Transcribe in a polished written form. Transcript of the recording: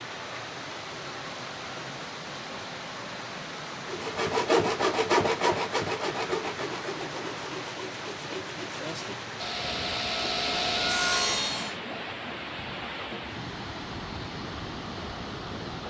(no speech)